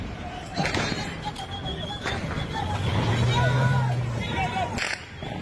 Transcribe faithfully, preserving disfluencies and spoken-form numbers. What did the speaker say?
(no speech)